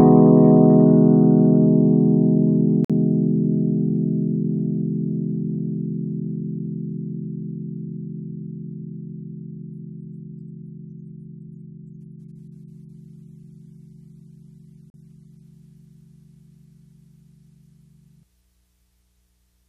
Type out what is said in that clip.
(no speech)